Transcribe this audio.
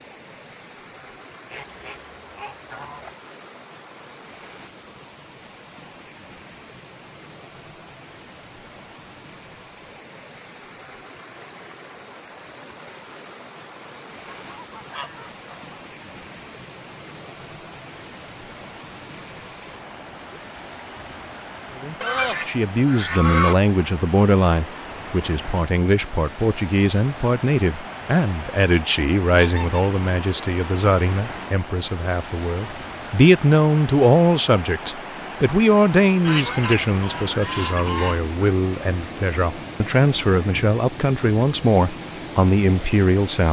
She abused them in the language of the borderline, which is part English, part Portuguese, and part native. And, added she, rising with all the majesty of the Tsarina, Empress of half the world, be it known to all subjects that we ordain these conditions for such as our royal will and pleasure. The transfer of Michel up country once more on the Imperial Sound.